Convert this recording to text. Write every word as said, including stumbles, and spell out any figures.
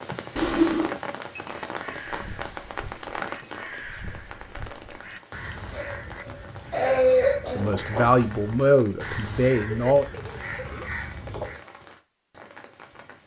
It's the most valuable mode of conveying knowledge.